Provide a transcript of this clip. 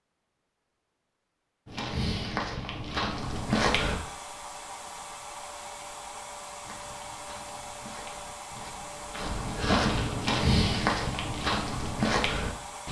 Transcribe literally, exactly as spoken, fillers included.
(no speech)